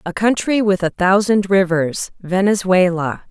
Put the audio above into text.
A country with 1,000 rivers, Venezuela.